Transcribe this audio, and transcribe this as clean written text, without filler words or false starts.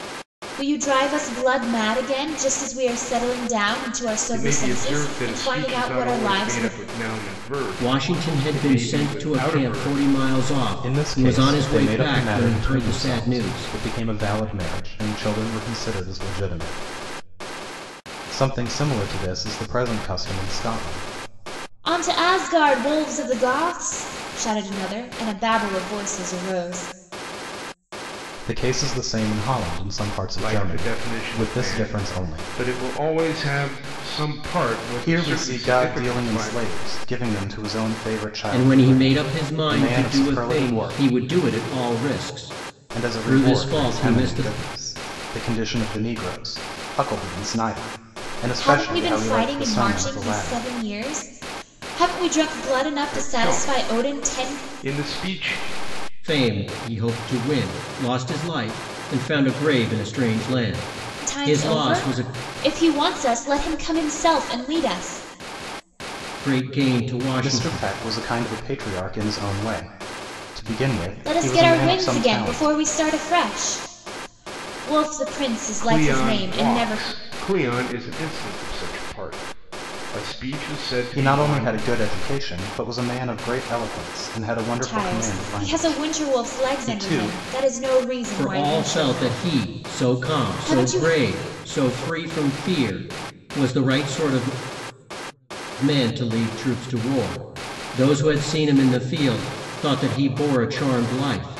Will you drive us blood mad again, just as we are settling down into our sober senses and finding out what our lives are? Washington had been sent to a camp 40 miles off. In this case, he was on his way back when he heard the sad news. It became a valid marriage, and children were considered as legitimate. Something similar to this is the present custom in Scotland. "On to Asgard, wolves of the Goths!" shouted another, and a babble of voices arose. The case is the same in Holland and some parts of Germany, with this difference only. But it will always have some part with here we see God dealing in slaves, giving them to his own favorite child. And when he made up his mind to do a thing, he would do it at all risks. And as a reward, this fault, he missed the condition of the Negroes, Huckleberry and Snyder, and especially how we fighting and marching these 7 years? Haven't we drunk blood enough to satisfy Odin 10? In the speech, fame, he hoped to win, lost his life, and found a grave in a strange land. His loss was a... If he wants us, let him come himself and lead us. Great gain to Washington. Mr. Peck was a kind of a patriarch in his own way. To begin with, let us get our wings again before we start afresh. Wolf the Prince is like his name and never... Cleon is an instance of such a part. A speech is said to he not only had a good education, but was a man of great eloquence, and had a wonderful command of language. He has a winter wolf's legs under him. That is no reason why... For all felt that he, so calm, so brave, so free from fear, was the right sort of man to lead troops to war. Those who had seen him in the field thought that he bore a charmed life.